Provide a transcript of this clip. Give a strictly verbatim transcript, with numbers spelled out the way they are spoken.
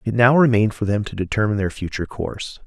It now remained for them to determine their future course.